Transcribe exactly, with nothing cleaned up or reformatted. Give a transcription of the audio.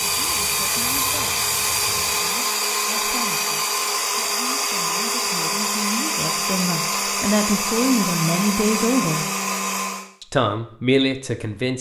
And that before you were many days older. Tom, merely to convince